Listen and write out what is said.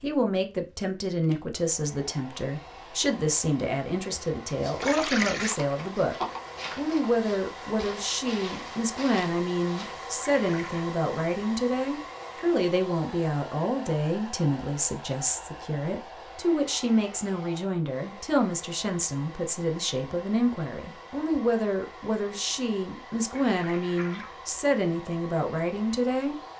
He will make the tempted iniquitous as the tempter, should this seem to add interest to the tale or promote the sale of the book. Only whether she, Miss Gwen, said anything about writing today? Surely they won't be out all day, timidly suggests the curate, to which she makes no rejoinder, till Mr. Shenstone puts it in the shape of an inquiry. Only whether she, Miss Gwen, said anything about writing today?